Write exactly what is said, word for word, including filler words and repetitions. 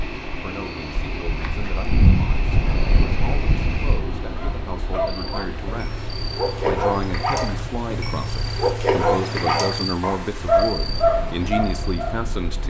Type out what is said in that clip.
For no conceivable reason that I can devise, he was always closed after the household had retired to rest, by drawing a heavy slide across it, composed of a dozen or more bits of wood, ingeniously fastened